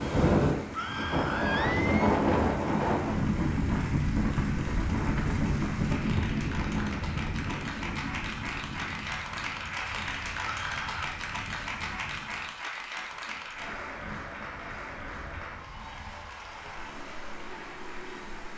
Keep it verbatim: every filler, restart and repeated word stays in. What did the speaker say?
(no speech)